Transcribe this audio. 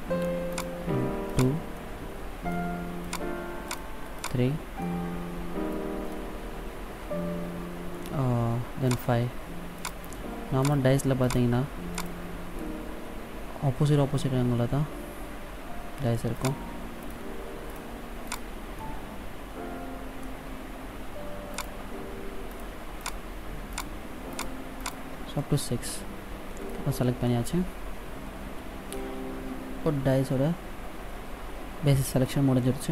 2, 3, then 5. Normal டைஸில் பார்த்தீங்கன்னா opposite ஆங்கிளில் தான் டைஸ் இருக்கும். ஸோ அப் டு 6 செலக்ட் பண்ணியாச்சு. இப்போ டைஸோட பேசிக் செலெக்ஷன் முடிஞ்சிருச்சு.